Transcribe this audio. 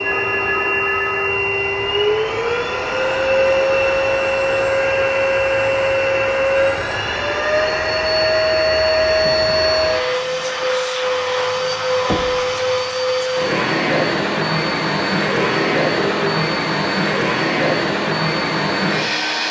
(no speech)